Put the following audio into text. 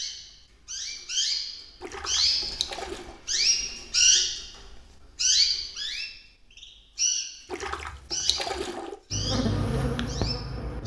(no speech)